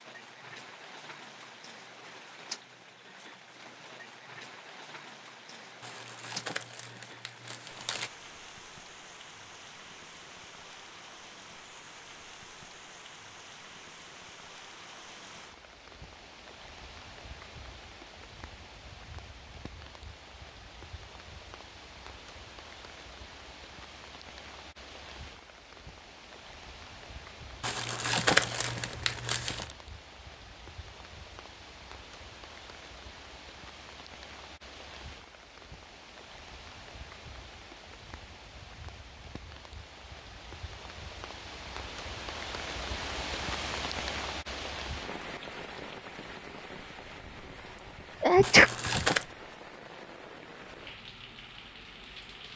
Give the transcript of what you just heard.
Act